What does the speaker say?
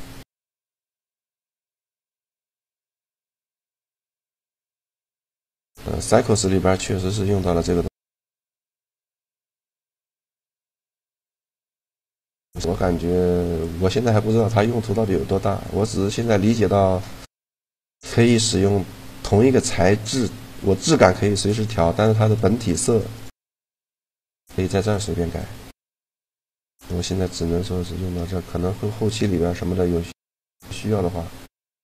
Cycles 里边确实是用到了这个东西，我感觉我现在还不知道它用途到底有多大，我只是现在理解到可以使用同一个材质，我质感可以随时调，但是它的本体色可以在这儿随便改。我现在只能说是用到这，可能后期里边什么的有需要的话。